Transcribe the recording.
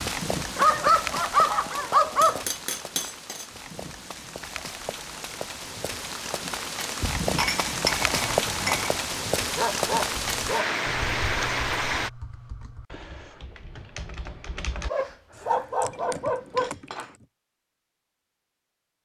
(no speech)